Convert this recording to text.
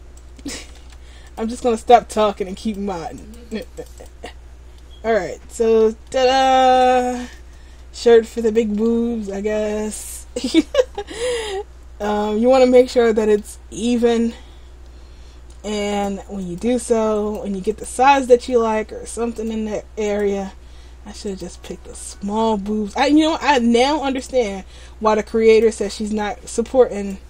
I'm just gonna stop talking and keep modding. Alright, so ta-da! Shirt for the big boobs, I guess. You want to make sure that it's even, and when you do so, when you get the size that you like or something in that area, I should have just picked the small boobs. I now understand why the creator says she's not supporting